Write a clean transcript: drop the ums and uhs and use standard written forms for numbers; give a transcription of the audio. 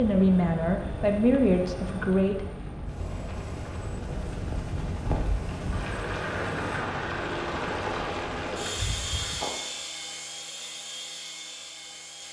manner by myriads of great